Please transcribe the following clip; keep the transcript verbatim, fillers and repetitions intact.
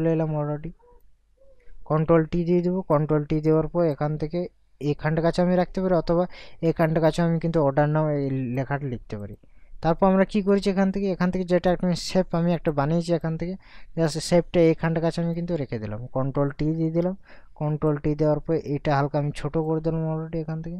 চলে এলাম already. Control T দিয়ে দেবো। কন্ট্রোল টি দেওয়ার পর এখান থেকে এখানটা কাছে আমি রাখতে পারি, অথবা এখানটা কাছে আমি কিন্তু অর্ডার নাও এই লেখাটা লিখতে পারি। তারপর আমরা কি করেছি, এখান থেকে এখান থেকে যেটা একটা শেপ আমি একটা বানিয়েছি, এখান থেকে জাস্ট শেপটা এখানটা কাছে আমি কিন্তু রেখে দিলাম। কন্ট্রোল টি দিয়ে দিলাম। কন্ট্রোল টি দেওয়ার পর এটা হালকা আমি ছোট করে দিলাম অলরেডি এখান থেকে।